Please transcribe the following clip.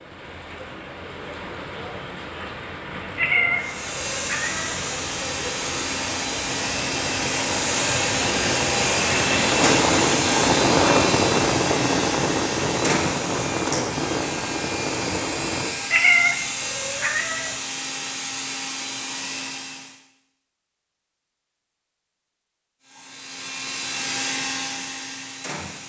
(no speech)